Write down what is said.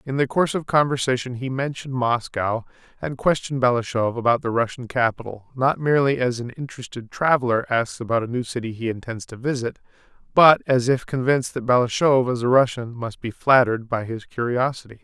In the course of conversation, he mentioned Moscow and questioned Balashov about the Russian capital, not merely as an interested traveler asks about a new city he intends to visit, but as if convinced that Balashov, as a Russian, must be flattered by his curiosity.